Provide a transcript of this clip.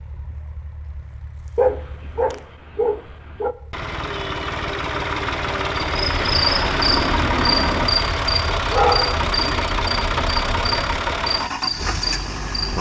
(no speech)